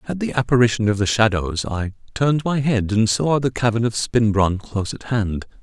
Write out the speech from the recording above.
At the apparition of the shadows, I turned my head and saw the cavern of Spinbronn close at hand,